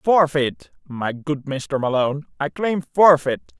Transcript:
Forfeit! My good Mr. Malone, I claim forfeit!